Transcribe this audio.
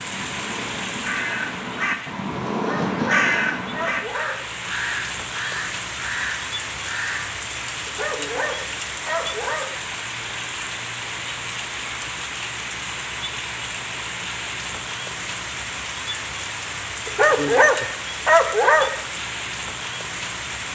(no speech)